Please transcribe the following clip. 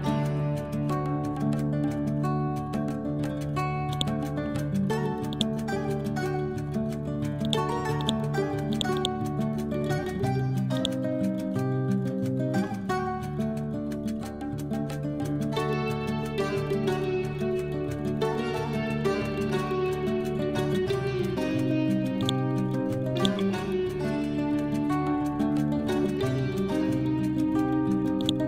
(no speech)